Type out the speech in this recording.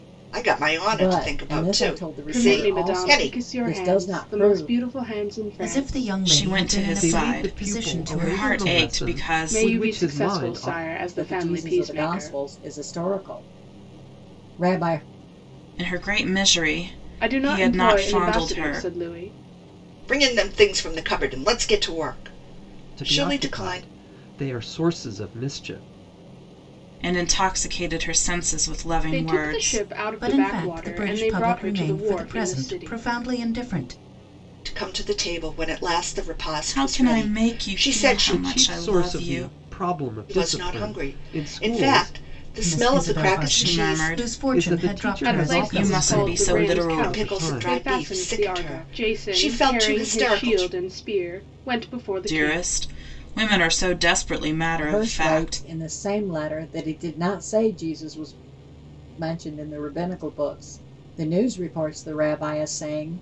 I got my honor to think about too. See, Hetty, kiss your hands, the most beautiful hands in France. As if the young lady she went to his side. Her heart ached because may you be successful, sire, as the family peacemaker. The Gospels is historical. Rabbi, in her great misery, he had not fondled her. Said Louis. Bring in them things from the cupboard and let's get to work. Shirley declined. They are sources of mischief. And intoxicated her senses with loving words. They took the ship out of the backwater, and they brought her to the wharf for the present, profoundly indifferent. To come to the table when at last the repast was ready. How can I make you feel how much I love you? He was not hungry. In fact, the smell of the crackers and cheese whose fortune had dropped her. You mustn't be so literal. Pickles and dried beef sickened her. She felt too hysterical. Shield and spear went before the dearest. Women are so desperately matter of fact. In the same letter that it did not say Jesus was mentioned in the rabbinical books. The news reports the rabbi as saying,